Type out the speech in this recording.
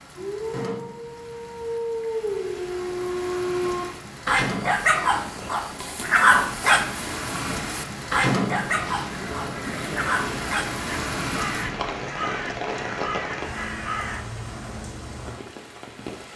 (no speech)